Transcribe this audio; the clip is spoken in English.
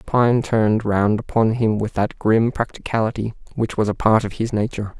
Pine turned round upon him with that grim practicality which was a part of his nature.